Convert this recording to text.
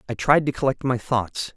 I tried to collect my thoughts